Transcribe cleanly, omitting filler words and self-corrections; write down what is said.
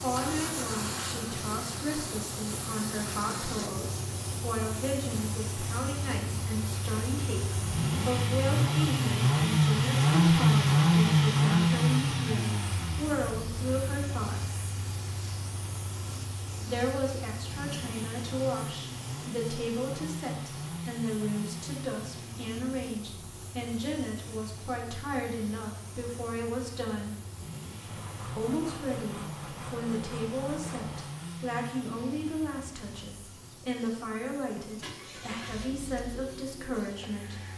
All night long she tossed restlessly on her hot pillows, while visions of pouting ice and stormy capes, of whales beating and giants falling into gathering wind, whirled through her thoughts. There was extra china to wash, the table to set, and the rooms to dust and arrange, and Janet was quite tired enough before it was done. Almost ready, when the table was set, lacking only the last touches, and the fire lighted, a heavy sense of discouragement